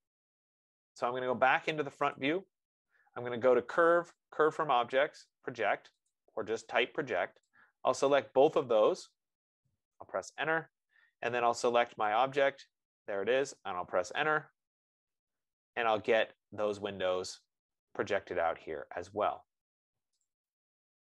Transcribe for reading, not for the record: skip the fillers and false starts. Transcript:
So I'm going to go back into the front view. I'm going to go to curve from objects, project, or just type project. I'll select both of those. I'll press enter, and then I'll select my object. There it is, and I'll press enter, and I'll get those windows projected out here as well.